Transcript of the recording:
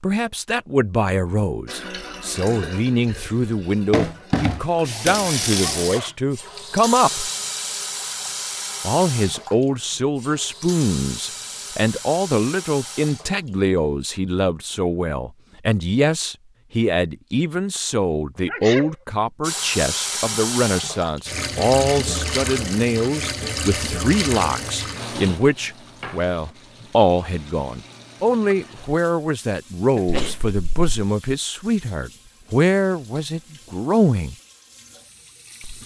Perhaps that would buy a rose. So, leaning through the window, he called down to the voice to come up. All his old silver spoons, and all the little intaglios he loved so well. And yes, he had even sold the old copper chest of the Renaissance, all studded nails with 3 locks, in which, well, all had gone. Only where was that rose for the bosom of his sweetheart? Where was it growing?